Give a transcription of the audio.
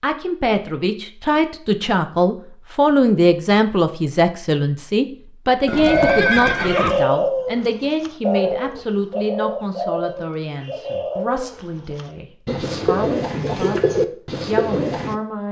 Akim Petrovich tried to chuckle, following the example of His Excellency, but again he could not get it out, and again he made absolutely no consolatory answer. Rustly day. Scarlet and buff, yellow and carmine.